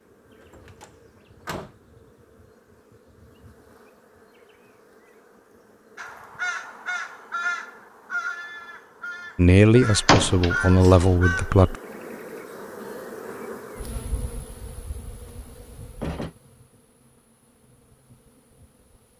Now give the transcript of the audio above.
Nearly as possible on a level with the platform.